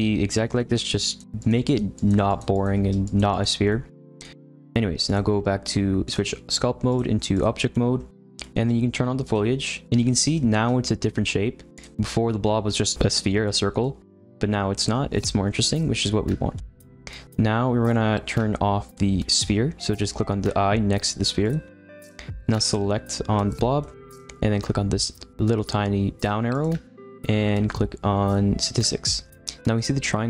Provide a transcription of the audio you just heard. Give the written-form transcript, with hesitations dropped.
be exact like this, just make it not boring and not a sphere. Anyways, now go back to switch sculpt mode into object mode, and then you can turn on the foliage, and you can see now it's a different shape. Before, the blob was just a sphere, a circle, but now it's not. It's more interesting, which is what we want. Now we're gonna turn off the sphere, so just click on the eye next to the sphere. Now select on the blob, and then click on this little tiny down arrow, and click on statistics. Now we see the triangle